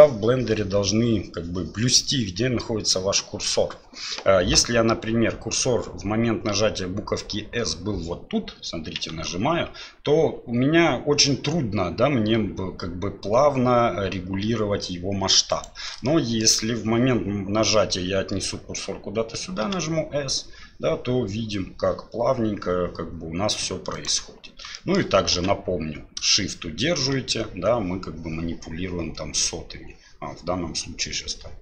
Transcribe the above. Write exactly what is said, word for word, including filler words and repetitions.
в блендере должны как бы блюсти, где находится ваш курсор. Если я, например, курсор в момент нажатия буковки S был вот тут, смотрите, нажимаю, то у меня очень трудно, да, мне как бы плавно регулировать его масштаб. Но если в момент нажатия я отнесу курсор куда-то сюда, нажму S, да, то видим, как плавненько как бы у нас все происходит. Ну и также напомню, Shift удерживаете, да, мы как бы манипулируем там сотыми. А в данном случае сейчас так.